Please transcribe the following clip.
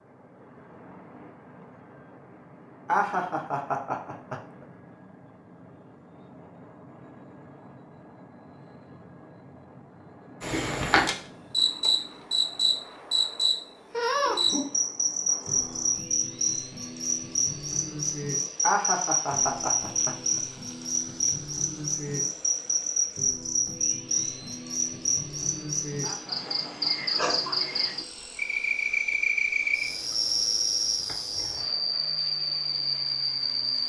(no speech)